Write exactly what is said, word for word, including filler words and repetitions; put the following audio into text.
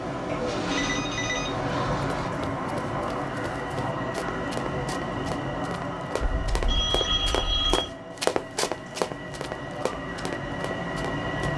(no speech)